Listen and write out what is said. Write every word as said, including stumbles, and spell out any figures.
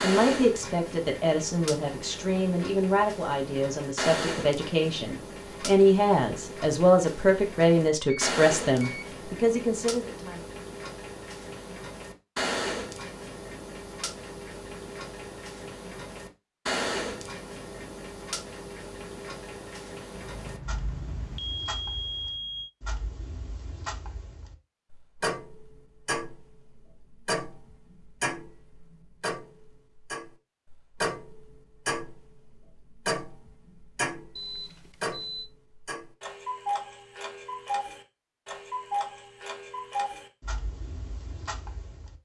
It might be expected that Edison would have extreme and even radical ideas on the subject of education, and he has, as well as a perfect readiness to express them, because he considered the time.